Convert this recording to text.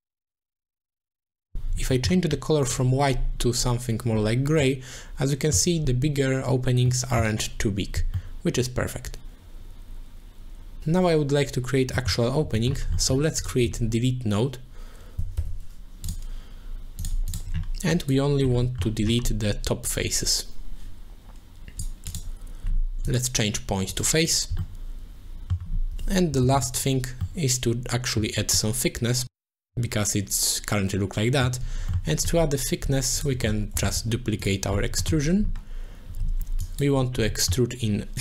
If I change the color from white to something more like gray, as you can see, the bigger openings aren't too big, which is perfect. Now I would like to create actual opening, so let's create a delete node. And we only want to delete the top faces. Let's change point to face. And the last thing is to actually add some thickness, because it's currently look like that. And to add the thickness, we can just duplicate our extrusion. We want to extrude in